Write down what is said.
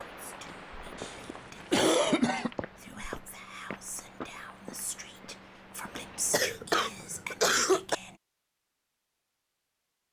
throughout the house and down the street, from lips to ears and back again.